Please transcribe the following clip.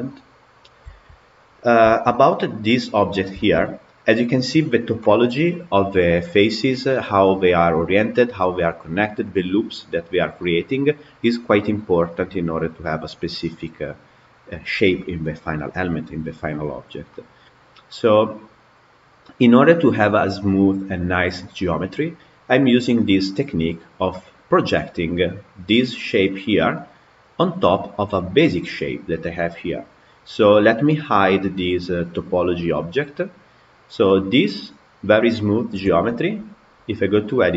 About these objects here, as you can see, the topology of the faces, how they are oriented, how they are connected, the loops that we are creating is quite important in order to have a specific shape in the final element, in the final object. So in order to have a smooth and nice geometry, I'm using this technique of projecting this shape here on top of a basic shape that I have here. So let me hide this topology object. So this very smooth geometry, if I go to edit,